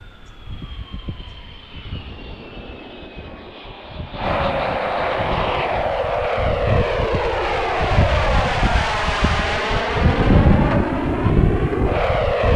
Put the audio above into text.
(no speech)